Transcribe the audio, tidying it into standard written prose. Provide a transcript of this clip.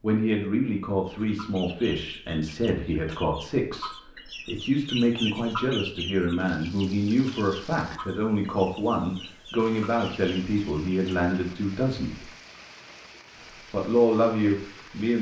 When he had really caught 3 small fish and said he had caught 6, it used to make him quite jealous to hear a man whom he knew for a fact had only caught 1 going about telling people he had landed 2 dozen. "What law love you, me and